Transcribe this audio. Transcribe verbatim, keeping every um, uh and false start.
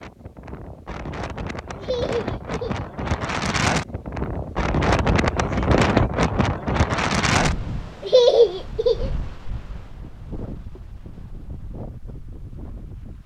(no speech)